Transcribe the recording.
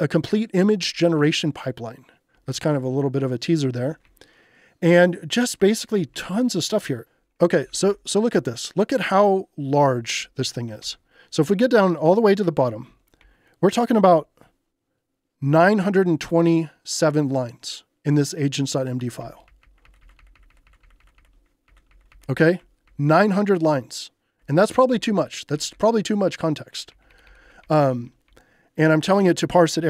a complete image generation pipeline. That's kind of a little bit of a teaser there. And just basically tons of stuff here. Okay, so look at this. Look at how large this thing is. So if we get down all the way to the bottom, we're talking about 927 lines in this agents.md file. Okay, 900 lines. And that's probably too much. That's probably too much context. And I'm telling it to parse it